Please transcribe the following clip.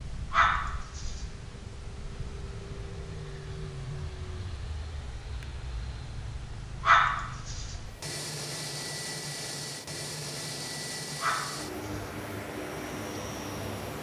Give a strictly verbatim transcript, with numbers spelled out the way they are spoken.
(no speech)